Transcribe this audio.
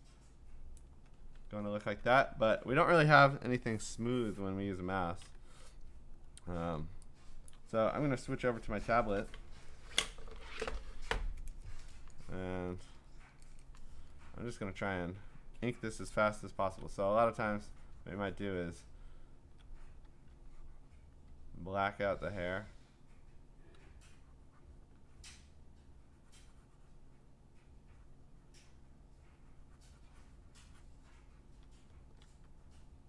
Going to look like that, but we don't really have anything smooth when we use a mouse. So I'm going to switch over to my tablet. And I'm just going to try and ink this as fast as possible. So a lot of times what you might do is black out the hair.